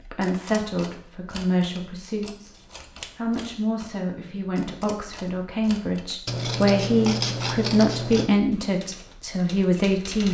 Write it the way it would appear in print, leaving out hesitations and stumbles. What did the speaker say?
unsettled for commercial pursuits. How much more so if he went to Oxford or Cambridge, where he could not be entered till he was 18,